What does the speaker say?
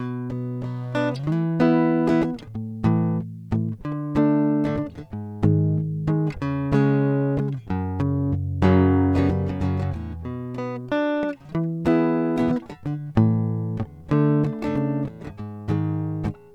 (no speech)